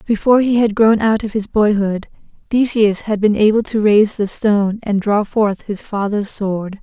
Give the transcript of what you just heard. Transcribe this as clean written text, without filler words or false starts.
Before he had grown out of his boyhood, Theseus had been able to raise the stone and draw forth his father's sword.